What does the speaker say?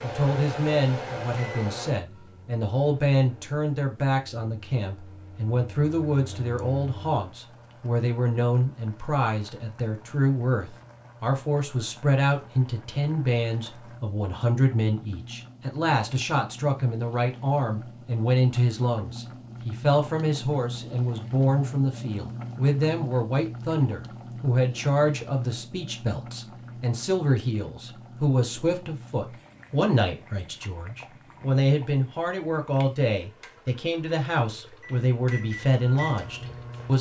He told his men what had been said, and the whole band turned their backs on the camp, and went through the woods to their old haunts, where they were known and prized at their true worth. Our force was spread out in to 10 bands of 100 men each. At last a shot struck him in the right arm and went in to his lungs. He fell from his horse and was borne from the field. With them were White Thun der, who had charge of the speech belts, and Sil ver Heels, who was swift of foot. "One night," writes George, "when they had been hard at work all day, they came to the house where they were to be fed and lodged. It was